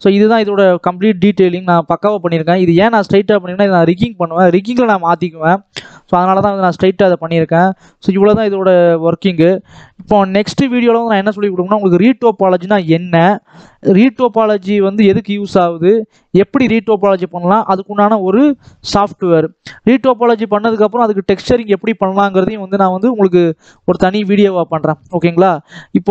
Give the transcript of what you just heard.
So இதுதான் இதோட complete detailing நான் பக்காவாக பண்ணியிருக்கேன். இது ஏன் நான் ஸ்ட்ரைட்டாக பண்ணியிருக்கேன், நான் ரிக்கிங் பண்ணுவேன், ரிக்கிங்கில் நான் மாற்றிக்குவேன். ஸோ அதனால தான் வந்து நான் ஸ்ட்ரைட்டாக அதை பண்ணியிருக்கேன். ஸோ இவ்வளோ தான் இதோட ஒர்க்கிங்கு. இப்போ நெக்ஸ்ட் வீடியோவில் வந்து நான் என்ன சொல்லி கொடுக்கணும்னா, உங்களுக்கு ரீடோபாலஜினா என்ன, ரீடோபாலஜி வந்து எதுக்கு யூஸ் ஆகுது, எப்படி ரீடோபாலஜி பண்ணலாம், அதுக்குண்டான ஒரு சாஃப்ட்வேர், ரீடோபாலஜி பண்ணதுக்கப்புறம் அதுக்கு டெக்ஸ்சரிங் எப்படி பண்ணலாங்கிறதையும் வந்து நான் வந்து உங்களுக்கு ஒரு தனி வீடியோவாக பண்ணுறேன். ஓகேங்களா? இப்போ